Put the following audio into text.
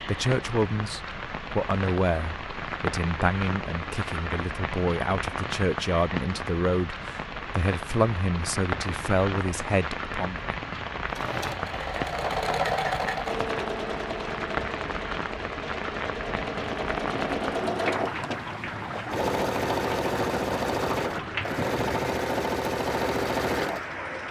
The churchwardens were unaware that in banging and kicking the little boy out of the churchyard and into the road, they had flung him so that he fell with his head upon them.